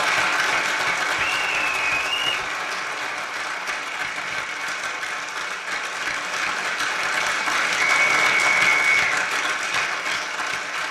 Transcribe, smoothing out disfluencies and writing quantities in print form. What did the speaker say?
(no speech)